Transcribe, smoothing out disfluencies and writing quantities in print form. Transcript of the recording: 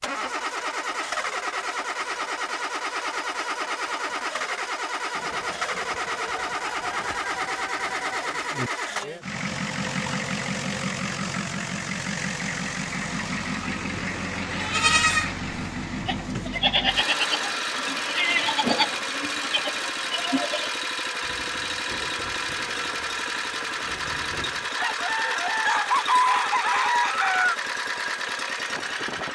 (no speech)